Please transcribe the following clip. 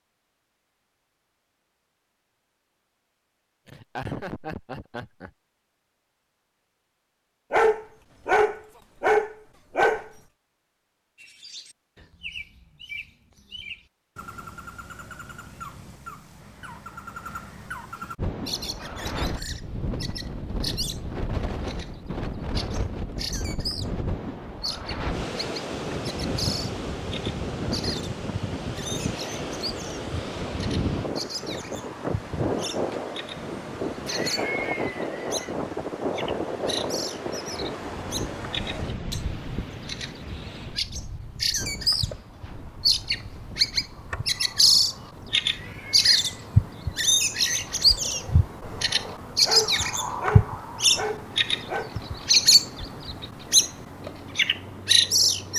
(no speech)